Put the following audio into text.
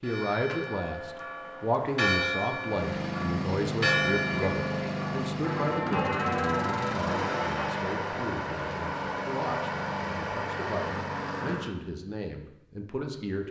He arrived at last, walking in the soft light and the noiseless drift rubber, and stood by the door for a long time before he strayed through to the edge, watched, touched a button, mentioned his name, and put his ear to